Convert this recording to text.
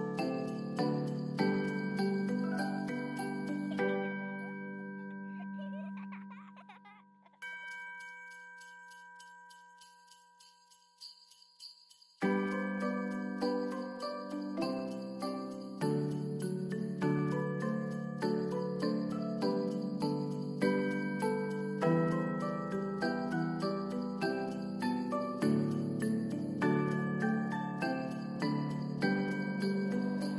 (no speech)